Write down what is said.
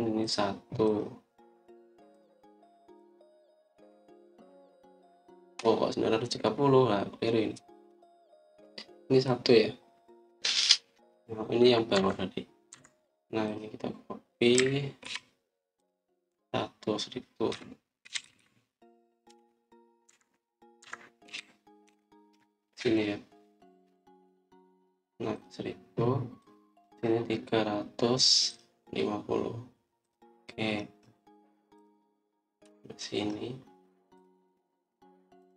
Ini 1. Oh, kok 930 lah, keliru ini. Ini 1 ya. Nah, ini yang baru tadi. Nah, ini kita copy 100.000. Sini ya. Nah, 1000. Sini 350. Oke. Sini